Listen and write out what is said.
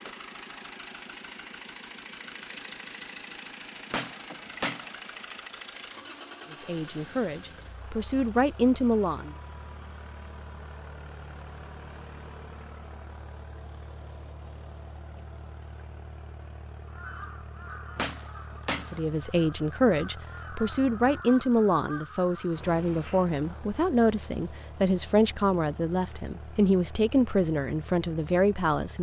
His age and courage pursued right into Milan. Of his age and courage, pursued right into Milan the foes he was driving before him without noticing that his French comrades had left him, and he was taken prisoner in front of the very palace